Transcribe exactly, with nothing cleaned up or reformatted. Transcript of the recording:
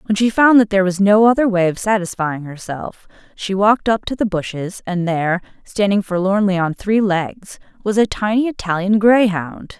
When she found that there was no other way of satisfying herself, she walked up to the bushes, and there, standing forlornly on three legs, was a tiny Italian greyhound.